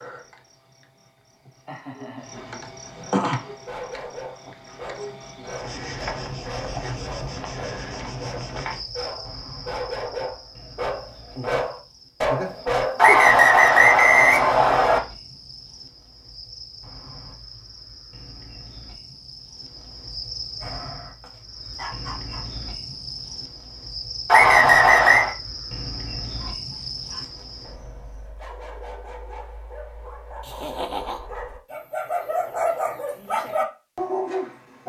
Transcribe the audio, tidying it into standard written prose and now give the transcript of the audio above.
(no speech)